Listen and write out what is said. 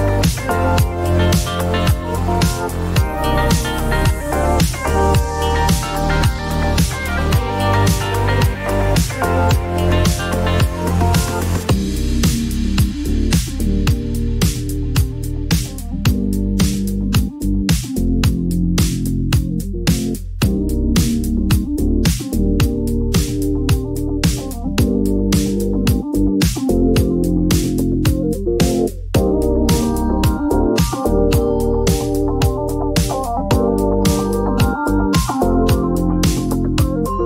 (no speech)